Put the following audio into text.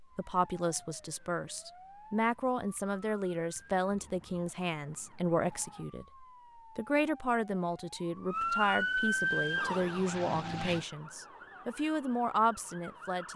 the populace was dispersed. Mackerel and some of their leaders fell into the king's hands and were executed. The greater part of the multitude retired peaceably to their usual occupations. A few of the more obstinate fled to